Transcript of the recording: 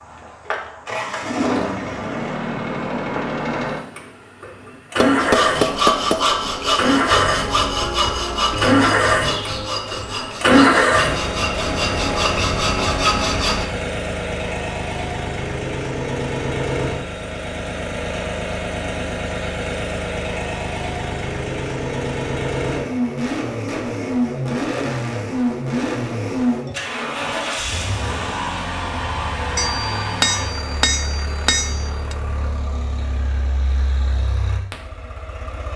(no speech)